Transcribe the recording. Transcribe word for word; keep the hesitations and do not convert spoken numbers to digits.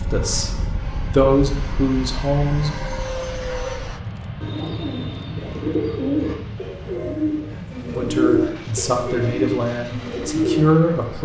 This, those whose homes winter and sought their native land, secure of